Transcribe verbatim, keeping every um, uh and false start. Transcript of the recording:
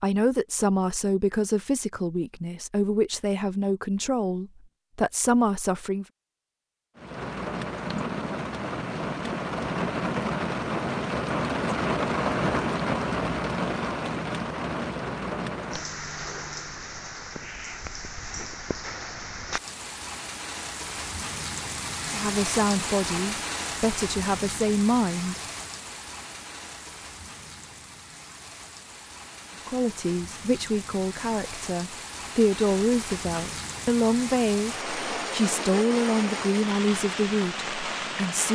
I know that some are so because of physical weakness over which they have no control, that some are suffering to have a sound body, better to have a sane mind. Qualities which we call character. Theodore Roosevelt. A long veil, she stole along the green alleys of the wood, and soon